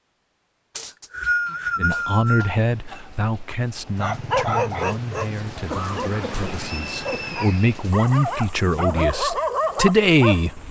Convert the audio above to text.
An honoured head, thou canst not turn one hair to thy bred purposes, or make one feature odious. Today!